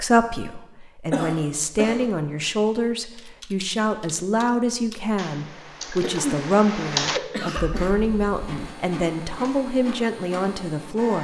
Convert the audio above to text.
up you, and when he is standing on your shoulders, you shout as loud as you can, which is the rumbling of the burning mountain, and then tumble him gently onto the floor.